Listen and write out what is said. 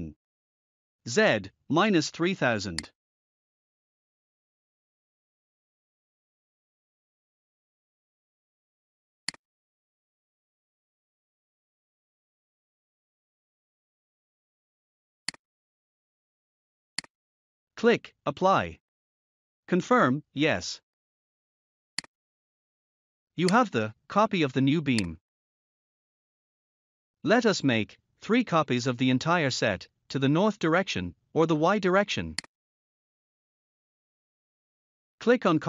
Z minus 3000. Click Apply. Confirm Yes. You have the copy of the new beam. Let us make 3 copies of the entire set, to the north direction, or the Y direction. Click on